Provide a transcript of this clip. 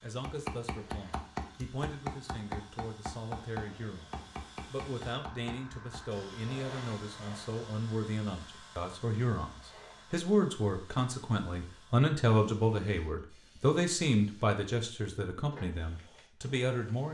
As August thus replied, he pointed with his finger toward the solitary Huron, but without deigning to bestow any other notice on so unworthy an object. Scots or Hurons. His words were, consequently, unintelligible to Heyward, though they seemed, by the gestures that accompanied them, to be uttered more